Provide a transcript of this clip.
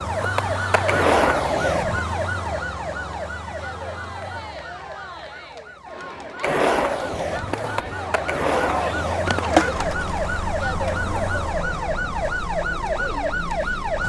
(no speech)